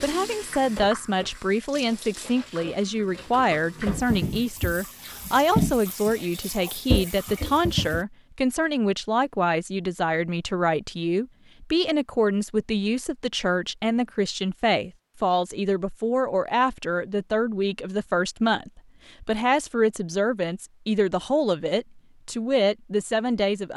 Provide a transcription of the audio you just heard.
But having said thus much briefly and succinctly as you required concerning Easter, I also exhort you to take heed that the tonsure, concerning which likewise you desired me to write to you, be in accordance with the use of the Church and the Christian faith, falls either before or after the 3rd week of the 1st month, but has for its observance either the whole of it, to wit, the 7 days of